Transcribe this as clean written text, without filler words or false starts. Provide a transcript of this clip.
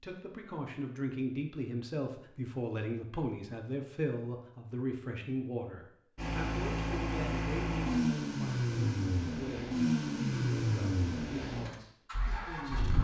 took the precaution of drinking deeply himself before letting the ponies have their fill of the refreshing water. After which they began wading into the fire with a deep, even drum, big noise.